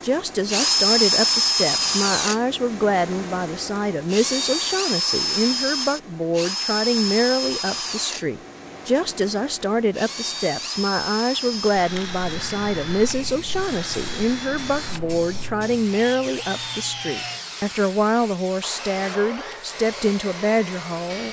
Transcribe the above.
Just as I started up the steps, my eyes were gladdened by the sight of Mrs. O'Shaughnessy in her buckboard trotting merrily up the street. Just as I started up the steps, my eyes were gladdened by the sight of Mrs. O'Shaughnessy in her buckboard trotting merrily up the street. After a while the horse staggered, stepped into a badger hole,